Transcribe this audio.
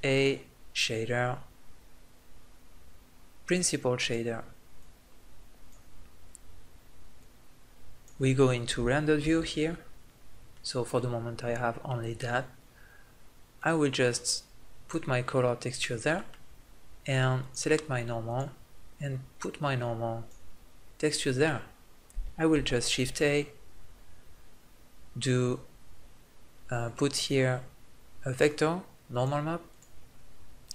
a shader, principled shader. We go into rendered view here. So for the moment I have only that. I will just put my color texture there and select my normal and put my normal texture there. I will just Shift A, put here a vector normal map,